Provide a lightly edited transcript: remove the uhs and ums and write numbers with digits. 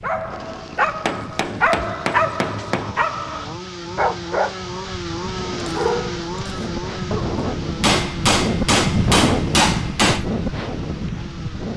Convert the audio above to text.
(no speech)